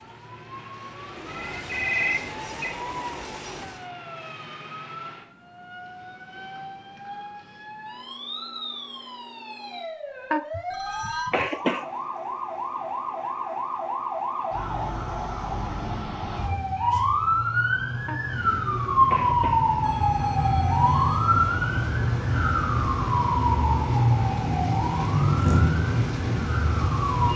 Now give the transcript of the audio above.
(no speech)